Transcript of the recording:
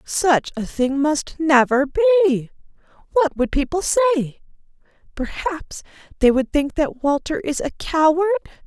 Such a thing must never be. What would people say? Perhaps they would think that Walter is a coward.